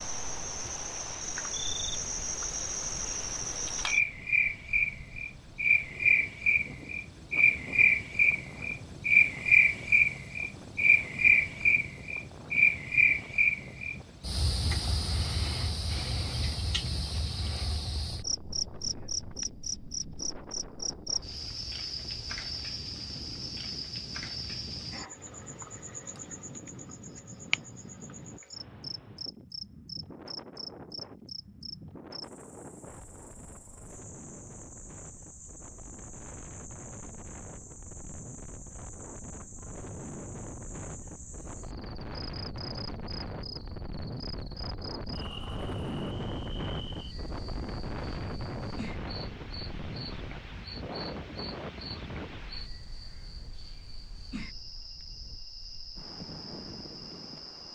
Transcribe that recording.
(no speech)